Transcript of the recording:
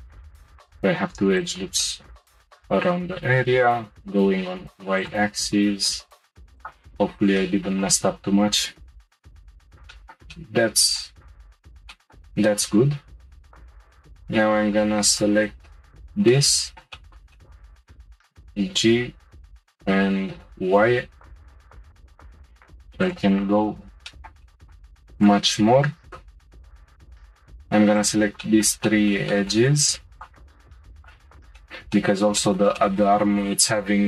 I have 2 edge loops around the area, going on y-axis. Hopefully I didn't mess up too much. That's good. Now I'm gonna select this G and Y, so I can go much more. I'm gonna select these 3 edges because also the arm, it's having